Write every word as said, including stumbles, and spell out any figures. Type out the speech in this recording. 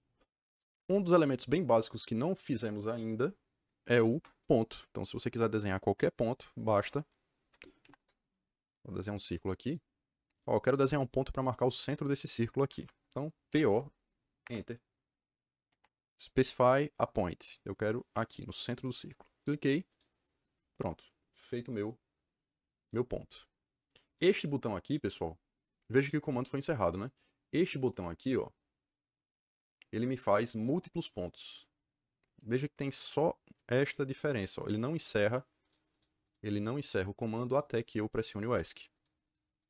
Um dos elementos bem básicos que não fizemos ainda é o ponto. Então, se você quiser desenhar qualquer ponto, basta... Vou desenhar um círculo aqui. Ó, eu quero desenhar um ponto para marcar o centro desse círculo aqui. Então, P O, Enter. Specify a point. Eu quero aqui, no centro do círculo. Cliquei. Pronto. Feito meu, meu ponto. Este botão aqui, pessoal, veja que o comando foi encerrado, né? Este botão aqui, ó, ele me faz múltiplos pontos. Veja que tem só esta diferença, ó. Ele não encerra, ele não encerra o comando até que eu pressione o ESC.